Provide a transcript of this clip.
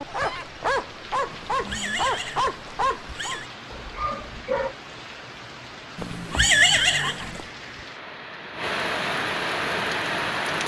(no speech)